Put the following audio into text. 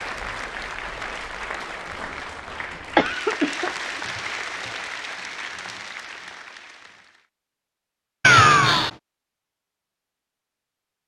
(no speech)